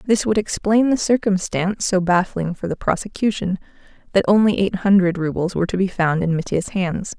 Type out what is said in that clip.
This would explain the circumstance, so baffling for the prosecution, that only 800 rubles were to be found in Mitya's hands.